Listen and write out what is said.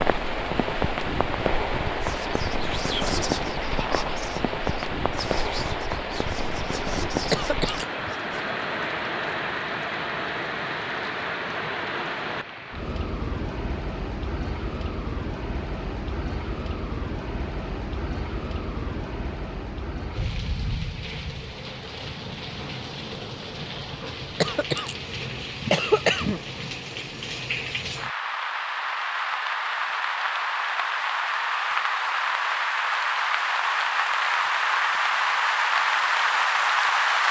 (no speech)